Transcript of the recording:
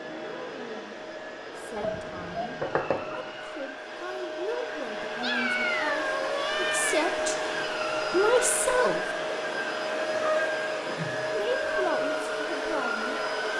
said Tommy. "For I know what it means to us, except myself." "Maybe that was the problem,"